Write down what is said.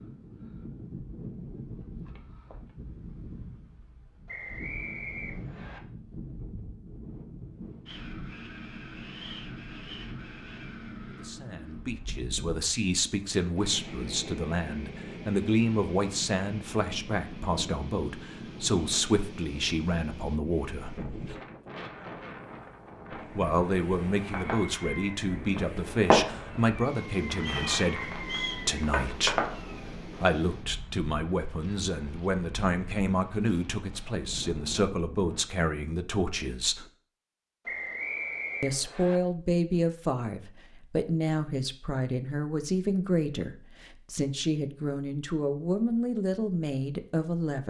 The sand beaches where the sea speaks in whispers to the land, and the gleam of white sand flashed back past our boat, so swiftly she ran upon the water. While they were making the boats ready to beat up the fish, my brother came to me and said, "Tonight." I looked to my weapons, and when the time came, our canoe took its place in the circle of boats carrying the torches. A spoiled baby of 5, but now his pride in her was even greater, since she had grown into a womanly little maid of 11.